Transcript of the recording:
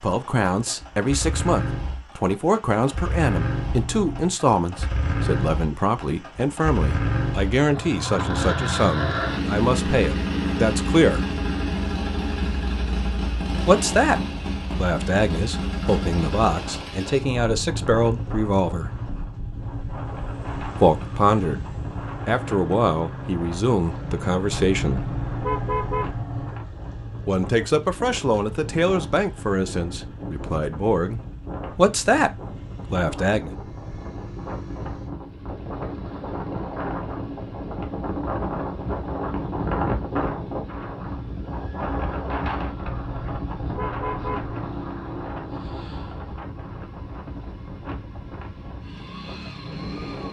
12 crowns every 6 months, 24 crowns per annum, in 2 installments, said Levin promptly and firmly. I guarantee such and such a sum. I must pay it. That's clear. What's that? Laughed Agnes, opening the box and taking out a 6-barreled revolver. Falk pondered. After a while, he resumed the conversation. One takes up a fresh loan at the Taylor's Bank, for instance, replied Borg. What's that? Laughed Agnes.